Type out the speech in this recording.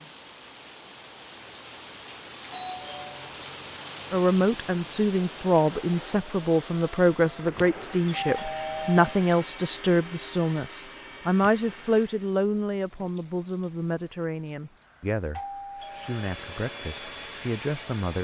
A remote and soothing throb, inseparable from the progress of a great steamship. Nothing else disturbed the stillness. I might have floated lonely upon the bosom of the Mediterranean. Together, soon after breakfast, he addressed the mother